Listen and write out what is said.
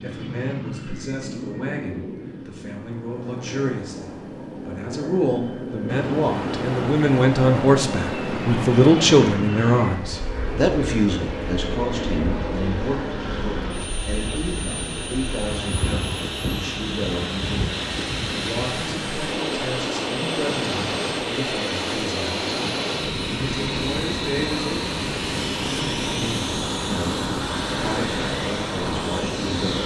If a man was possessed of a wagon, the family rode luxuriously. But as a rule, the men walked and the women went on horseback, with the little children in their arms. That refusal has cost him an important work and an income of £8,000, which he well redeemed. The law has tasks any resident if he is on. His employer's day was over.